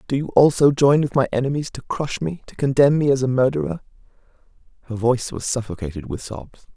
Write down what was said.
Do you also join with my enemies to crush me, to condemn me as a murderer?" Her voice was suffocated with sobs.